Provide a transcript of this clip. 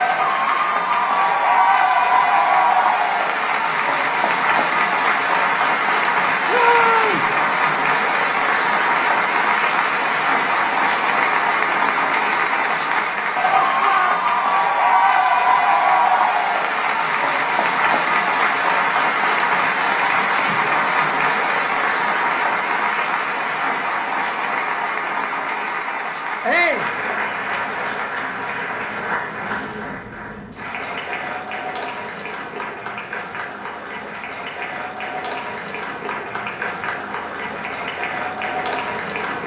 (no speech)